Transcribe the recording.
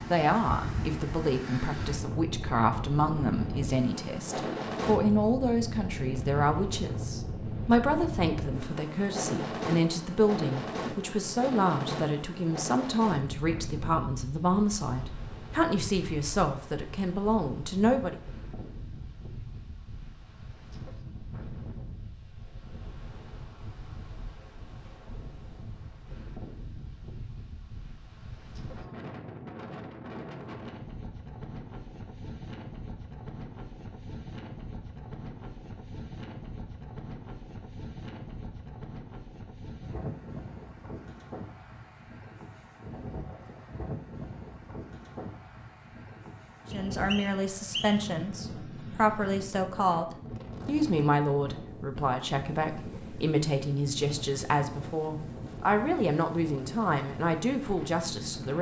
They are, if the belief and practice of witchcraft among them is any test, for in all those countries there are witches. My brother thanked them for their courtesy, and entered the building, which was so large that it took him some time to reach the apartments of the Barmecide. Can't you see for yourself that it can belong to nobody? Are merely suspensions, properly so called. Excuse me, my lord, replied Schacabac, imitating his gestures as before. I really am not losing time, and I do full justice to the